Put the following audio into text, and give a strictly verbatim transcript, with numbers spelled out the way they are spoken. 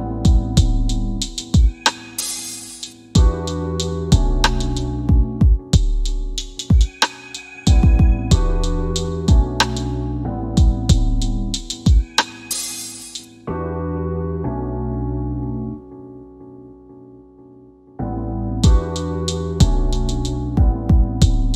(no speech)